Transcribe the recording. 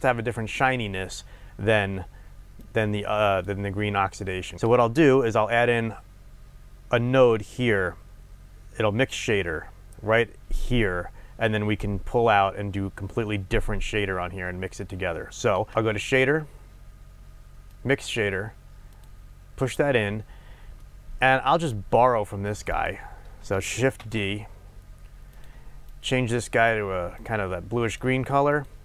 to have a different shininess than the green oxidation. So what I'll do is I'll add in a node here. It'll mix shader right here, and then we can pull out and do completely different shader on here and mix it together. So I'll go to shader, mix shader, push that in, and I'll just borrow from this guy. So Shift D, change this guy to a kind of that bluish green color,